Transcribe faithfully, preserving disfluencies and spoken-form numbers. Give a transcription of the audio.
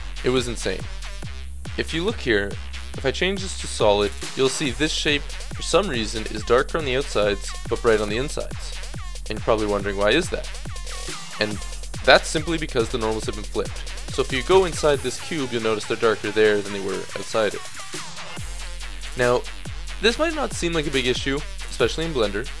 It was insane. If you look here, if I change this to solid, you'll see this shape for some reason is darker on the outsides but bright on the insides. And you're probably wondering why is that? And that's simply because the normals have been flipped. So if you go inside this cube, you'll notice they're darker there than they were outside it. Now, this might not seem like a big issue, especially in Blender,